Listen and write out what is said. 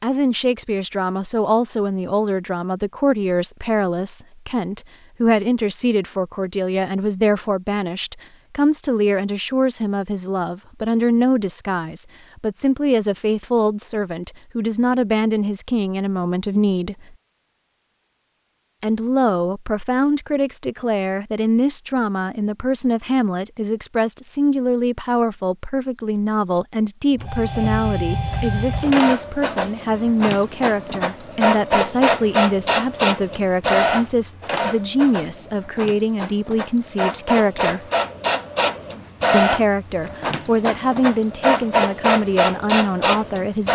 As in Shakespeare's drama, so also in the older drama, the courtiers, Perillus, Kent, who had interceded for Cordelia and was therefore banished, comes to Lear and assures him of his love, but under no disguise, but simply as a faithful old servant who does not abandon his king in a moment of need. And lo, profound critics declare that in this drama, in the person of Hamlet, is expressed singularly powerful, perfectly novel, and deep personality, existing in this person having no character, and that precisely in this absence of character consists the genius of creating a deeply conceived character. In character, or that having been taken from the comedy of an unknown author, it has